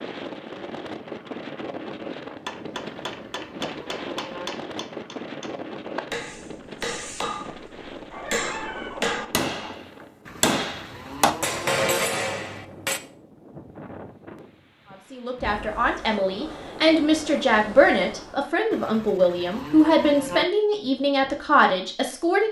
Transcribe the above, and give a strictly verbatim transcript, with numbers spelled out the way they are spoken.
Looked after Aunt Emily and Mister Jack Burnett, a friend of Uncle William, who had been spending the evening at the cottage, escorted